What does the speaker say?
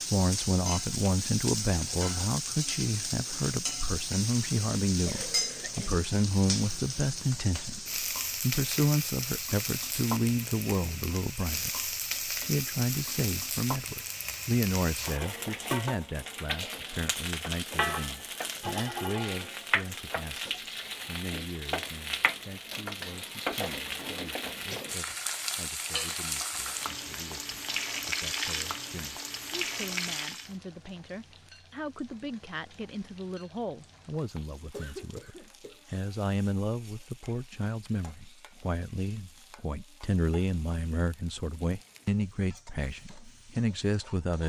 Florence went off at once into a babble of how could she have hurt a person whom she hardly knew, a person whom, with the best intentions, in pursuance of her efforts to leave the world a little brighter, she had tried to save from Edward. Leonora says that she had that glass, apparently of nitroglycerin, and actually of prussic acid, for many years, and that she was determined to use it whatever legislated beneath her into the liquid, with that color dinner. You silly man, answered the painter. How could the big cat get into the little hole? I was in love with Nancy Ruppert, as I am in love with the poor child's memory, quietly, quite tenderly in my American sort of way. Any great passion can exist without a